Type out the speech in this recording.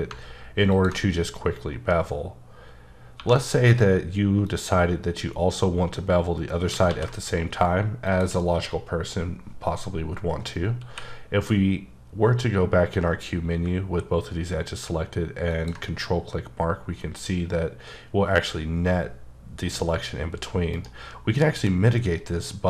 in order to just quickly bevel. Let's say that you decided that you also want to bevel the other side at the same time, as a logical person possibly would want to. If we were to go back in our Q menu with both of these edges selected and control click mark, we can see that we'll actually net the selection in between. We can actually mitigate this